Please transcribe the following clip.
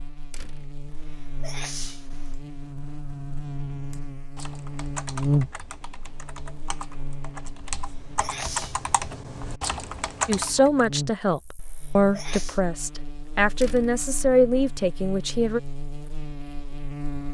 Do so much to help, or depressed, after the necessary leave-taking which he had